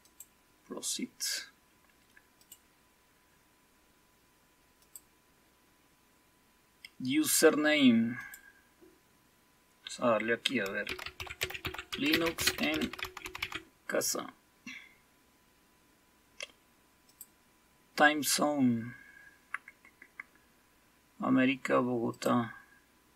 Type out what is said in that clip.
Prosit. Username. Vamos a darle aquí a ver. Linux en casa. Time zone. América, Bogotá.